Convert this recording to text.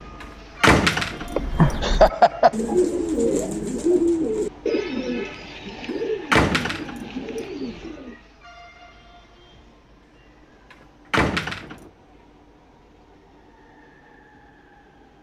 (no speech)